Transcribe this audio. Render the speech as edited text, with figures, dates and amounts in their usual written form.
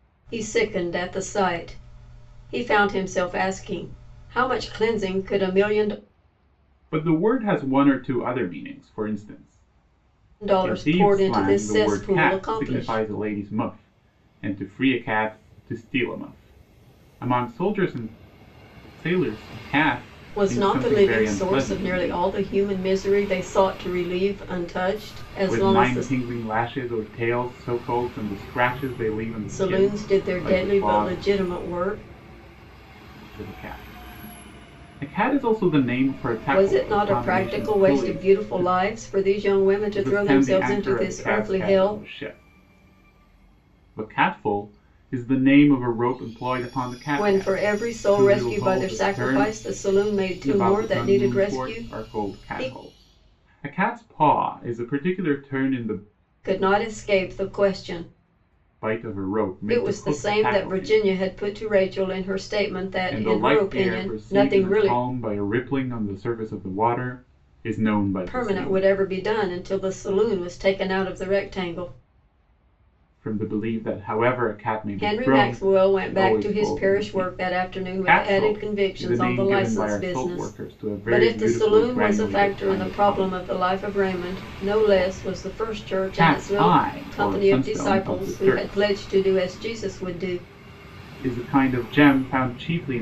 He sickened at the sight. He found himself asking, how much cleansing could $1 million? But the word has 1 or 2 other meanings. For instance, poured into this cesspool accomplish? Signifies a lady's muff, and to free a cat, to steal a muff. Among soldiers and sailors, a cat was not the living source of nearly all the human misery they sought to relieve untouched, as long as the tingling lashes or tails, so-called, from the scratches they leave on the saloons did their deadly but legitimate work. A cat is also the name for a tackle. Was it not a practical waste of beautiful lives for these young women to throw themselves into this earthly hell? But catfall is the name of a rope employed upon the cat. When for every soul rescued by their sacrifice, the saloon made 2 more that needed rescue, are called catfalls. A cat's paw is a particular turn in the could not escape the question. Bite of a rope. It was the same that Virginia had put to Rachel in her statement that, in her opinion, nothing really calm by a rippling on the surface of the water is known by permanent would ever be done until the saloon was taken out of the rectangle. From the belief that however a cat may be Henry Maxwell went back to his parish work that afternoon with added convictions on the license business. But if the saloon was a factor in the problem of the life of Raymond, no less was the First Church and its little company of disciples who had pledged to do as Jesus would do. Is a kind of gem found chiefly